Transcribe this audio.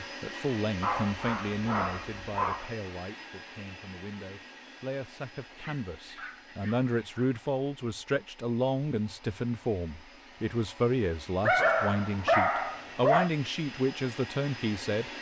At full length, and faintly illuminated by the pale light that came from the window, lay a sack of canvas, and under its rude folds was stretched a long and stiffened form. It was Furrier's last winding sheet, a winding sheet which, as the turnkey said,